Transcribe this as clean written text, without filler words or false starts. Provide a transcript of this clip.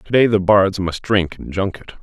Today the bards must drink in junket.